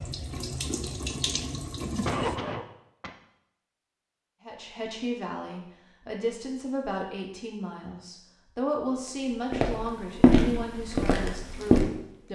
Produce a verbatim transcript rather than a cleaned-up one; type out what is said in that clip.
Hetch Hetchy Valley, a distance of about eighteen miles, though it will seem much longer to anyone who struggles through